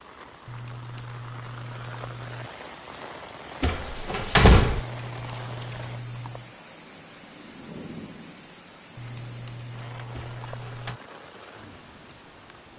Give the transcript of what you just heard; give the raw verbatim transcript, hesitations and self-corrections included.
(no speech)